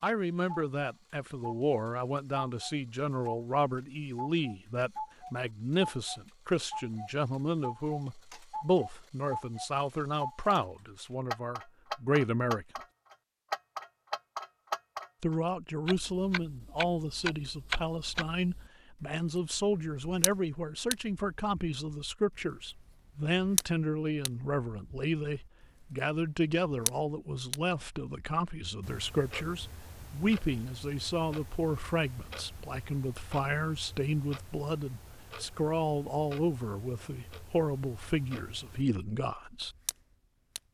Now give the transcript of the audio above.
I remember that after the war, I went down to see General Robert E. Lee, that magnificent Christian gentleman of whom both North and South are now proud as one of our great Americans. Throughout Jerusalem and all the cities of Palestine, bands of soldiers went everywhere searching for copies of the Scriptures. Then, tenderly and reverently, they gathered together all that was left of the copies of their Scriptures, weeping as they saw the poor fragments, blackened with fire, stained with blood, and scrawled all over with the horrible figures of heathen gods.